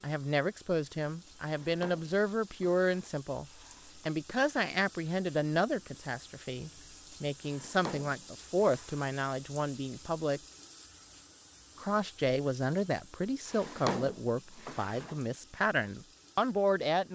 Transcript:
I have never exposed him. I have been an observer pure and simple. And because I apprehended another catastrophe, making something like the fourth, to my knowledge, one being public, Crossjay was under that pretty silk coverlet worked by the Miss Pattern. On board at